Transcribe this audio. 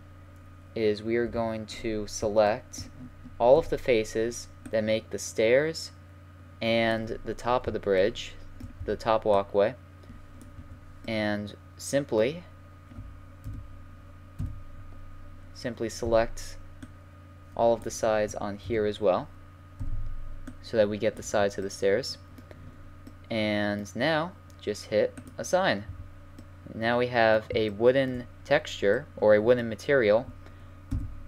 is we are going to select all of the faces that make the stairs and the top of the bridge, the top walkway, and simply select all of the sides on here as well, so that we get the sides of the stairs. And now just hit assign. Now we have a wooden texture, or a wooden material,